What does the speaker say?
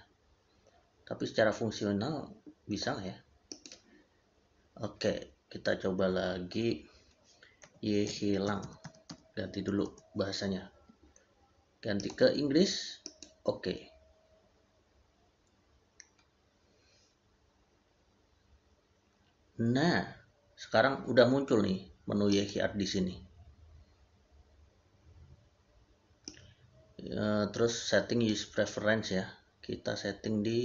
Tapi secara fungsional bisa ya. Oke, kita coba lagi. Y hilang. Ganti dulu bahasanya. Ganti ke Inggris. Oke. Nah, sekarang udah muncul nih menu YHR di sini. Terus setting use preference ya. Kita setting di